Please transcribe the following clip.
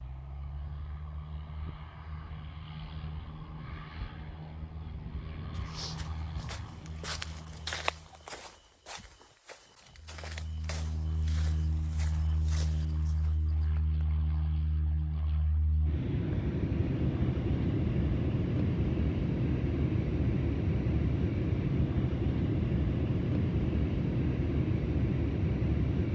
(no speech)